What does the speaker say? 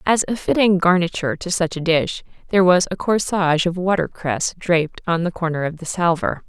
As a fitting garniture to such a dish, there was a corsage of watercress draped on the corner of the salver.